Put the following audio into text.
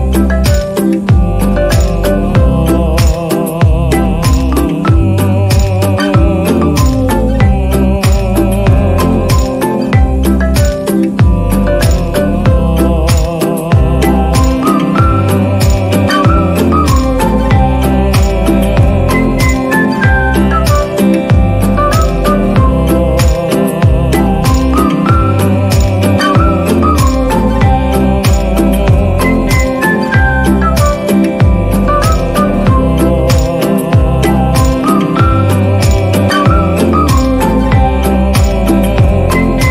(no speech)